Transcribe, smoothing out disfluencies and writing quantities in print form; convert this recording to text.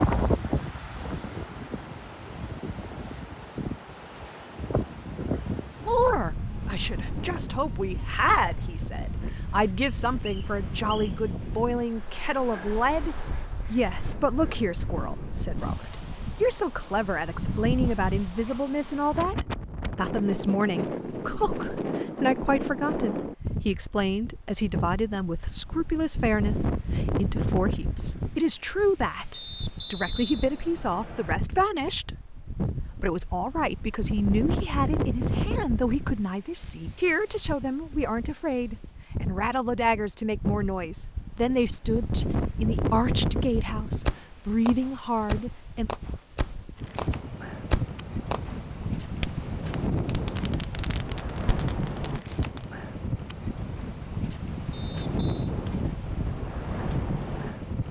"Lor! I should just hope we had," he said. "I'd give something for a jolly good boiling kettle of lead." "Yes, but look here, Squirrel," said Robert. "You're so clever at explaining about invisibleness and all that. Got them this morning. Cook! And I'd quite forgotten," he explained as he divided them with scrupulous fairness into 4 heaps. "It is true that, directly he bit a piece off, the rest vanished. But it was all right because he knew he had it in his hand, though he could neither see. Here to show them we aren't afraid, and rattle the daggers to make more noise." Then they stood in the arched gatehouse, breathing hard and